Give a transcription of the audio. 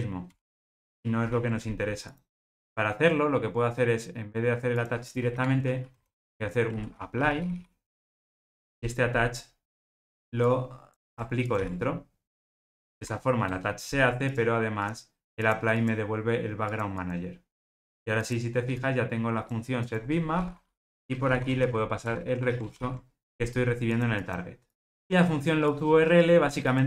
y no es lo que nos interesa. Para hacerlo, lo que puedo hacer es, en vez de hacer el attach directamente, voy a hacer un apply y este attach lo aplico dentro. De esa forma el attach se hace, pero además el apply me devuelve el background manager. Y ahora sí, si te fijas, ya tengo la función setBitmap y por aquí le puedo pasar el recurso que estoy recibiendo en el target. Y la función loadURL básicamente